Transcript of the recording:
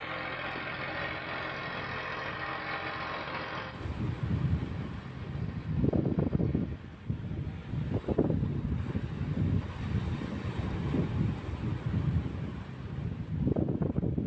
(no speech)